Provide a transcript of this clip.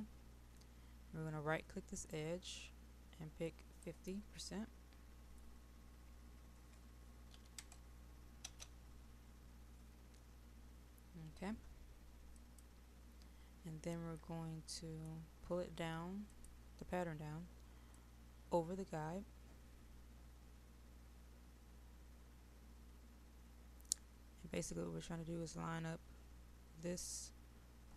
We're going to right click this edge and pick 50%. Okay. And then we're going to pull it down, the pattern down, over the guide. And basically what we're trying to do is line up this